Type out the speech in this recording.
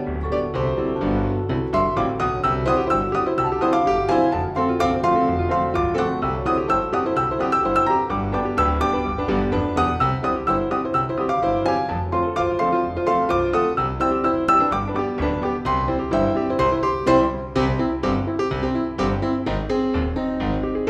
(no speech)